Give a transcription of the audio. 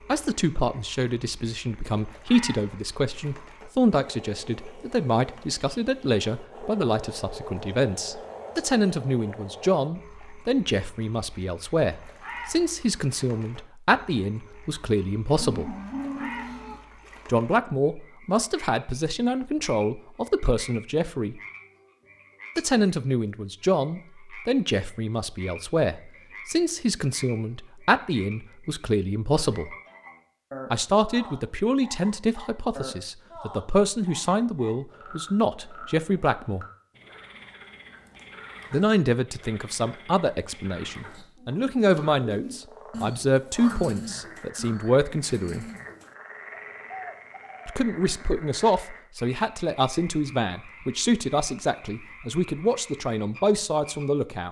As the two partners showed a disposition to become heated over this question, Thorndyke suggested that they might discuss it at leisure by the light of subsequent events. The tenant of New Inn was John, then Geoffrey must be elsewhere, since his concealment at the inn was clearly impossible. John Blackmore must have had possession and control of the person of Geoffrey. The tenant of New Inn was John, then Geoffrey must be elsewhere, since his concealment at the inn was clearly impossible. I started with the purely tentative hypothesis that the person who signed the will was not Geoffrey Blackmore. Then I endeavoured to think of some other explanation, and looking over my notes, I observed 2 points that seemed worth considering. He couldn't risk putting us off, so he had to let us into his van, which suited us exactly, as we could watch the train on both sides from the lookout.